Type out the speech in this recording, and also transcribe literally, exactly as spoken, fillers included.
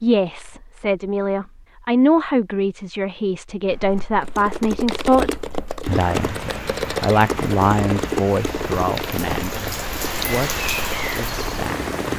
"Yes," said Amelia. "I know how great is your haste to get down to that fascinating spot." And I answered, I lacked the lion's voice for all command. "What is that?"